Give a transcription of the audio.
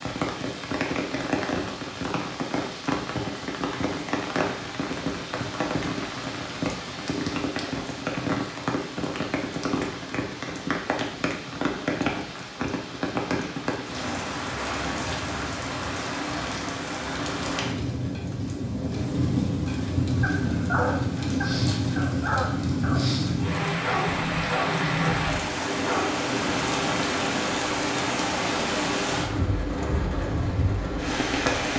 (no speech)